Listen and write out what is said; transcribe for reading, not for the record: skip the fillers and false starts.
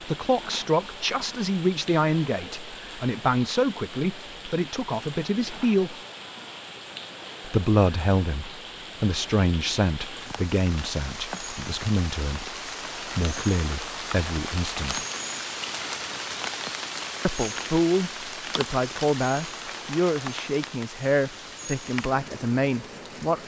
The clock struck just as he reached the iron gate, and it banged so quickly that it took off a bit of his heel. The blood held him, and the strange scent, the game scent, that was coming to him more clearly every instant. "Careful, fool," replied Colbert. "Yours is shaking his hair, thick and black as a mane. What